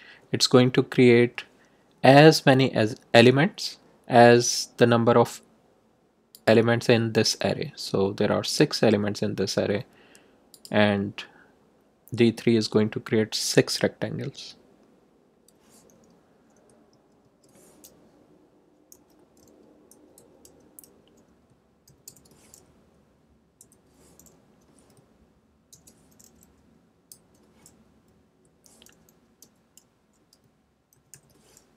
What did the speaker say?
It's going to create as many elements as the number of elements in this array. So there are 6 elements in this array, and D3 is going to create 6 rectangles.